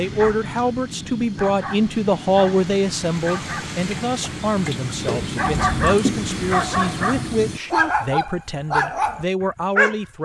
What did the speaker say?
They ordered halberds to be brought into the hall where they assembled, and thus armed themselves against those conspiracies with which they pretended they were hourly threatened.